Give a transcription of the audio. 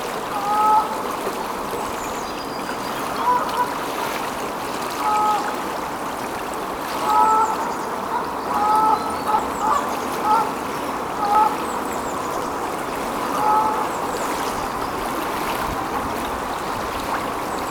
(no speech)